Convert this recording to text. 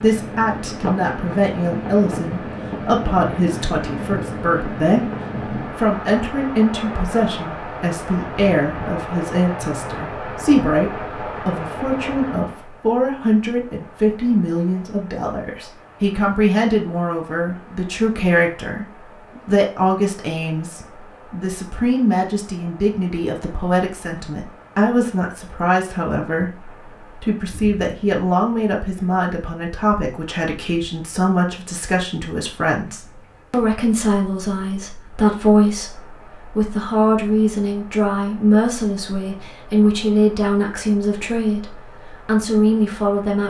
This act cannot prevent young Ellison, upon his 21st birthday, from entering into possession as the heir of his ancestor, Seabright, of a fortune of $450 million. He comprehended, moreover, the true character, the august aims, the supreme majesty and dignity of the poetic sentiment. I was not surprised, however, to perceive that he had long made up his mind upon a topic which had occasioned so much of discussion to his friends. Reconcile those eyes, that voice, with the hard reasoning, dry, merciless way in which he laid down axioms of trade, and serenely followed them out